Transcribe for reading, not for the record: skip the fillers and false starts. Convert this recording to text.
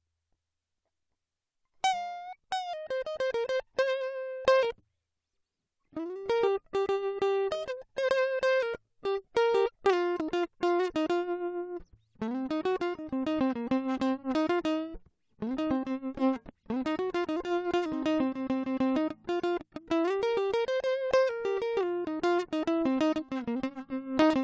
(no speech)